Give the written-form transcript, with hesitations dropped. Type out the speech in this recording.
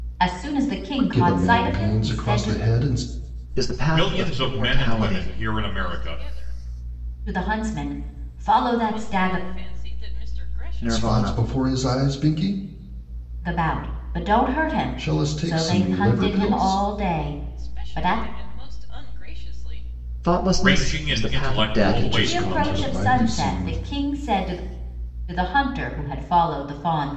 As soon as the king caught sight of him, across the head and is the path millions of men and women here in America. To the huntsman, follow that stag of Nirvana before his eyes, Binky. The bout, but don't hurt him. Shall us take so they hunted him all day, but thoughtlessness is the path of death. At the approach of sunset, the king said to the hunter who had followed the fawn